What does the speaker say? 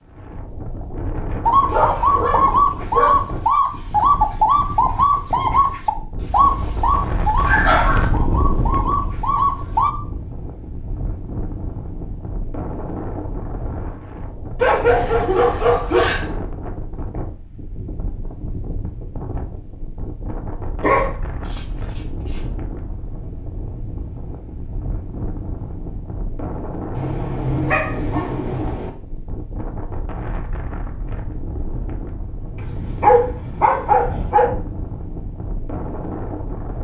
(no speech)